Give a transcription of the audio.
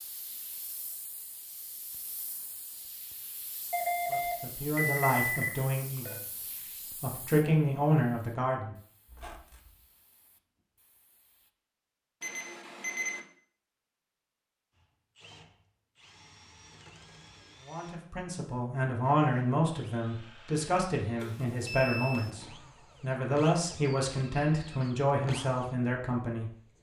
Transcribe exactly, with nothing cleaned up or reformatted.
The pure delight of doing evil, of tricking the owner of the garden. Want of principle and of honor in most of them disgusted him in his better moments. Nevertheless, he was content to enjoy himself in their company.